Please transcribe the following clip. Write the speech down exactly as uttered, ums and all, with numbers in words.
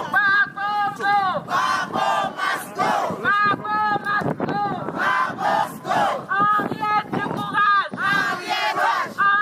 (no speech)